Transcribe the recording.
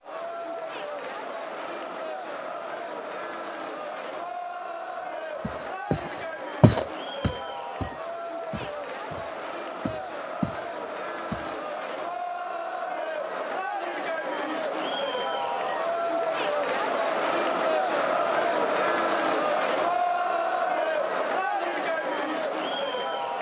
(no speech)